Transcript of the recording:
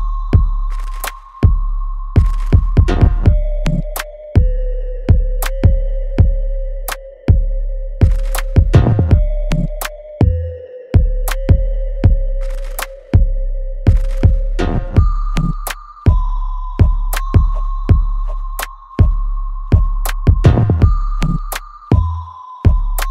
(no speech)